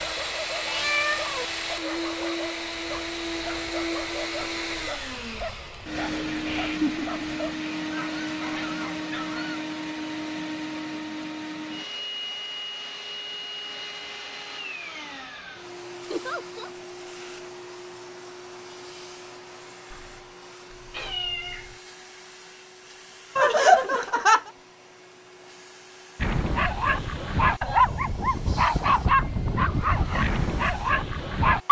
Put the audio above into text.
(no speech)